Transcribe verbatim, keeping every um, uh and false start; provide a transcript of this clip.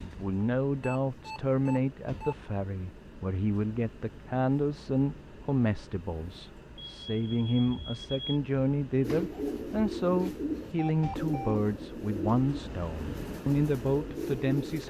will no doubt terminate at the ferry, where he will get the candles and comestibles, saving him a second journey thither, and so killing two birds with one stone. In the boat to Dempsey's